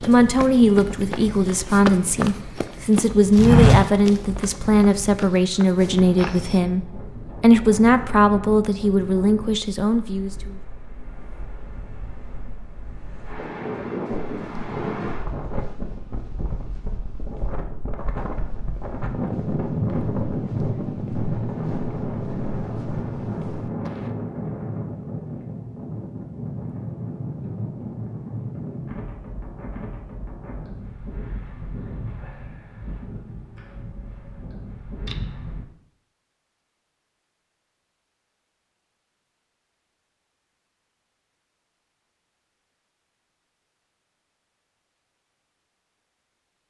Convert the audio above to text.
To Montoni he looked with equal despondency, since it was nearly evident that this plan of separation originated with him, and it was not probable that he would relinquish his own views to...